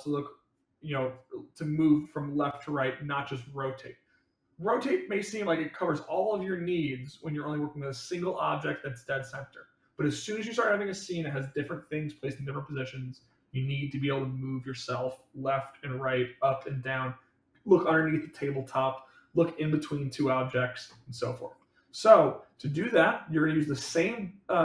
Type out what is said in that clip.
to look, to move from left to right, not just rotate. Rotate may seem like it covers all of your needs when you're only working with a single object that's dead center. But as soon as you start having a scene that has different things placed in different positions, you need to be able to move yourself left and right, up and down, look underneath the tabletop, look in between two objects, and so forth. So to do that, you're going to use the same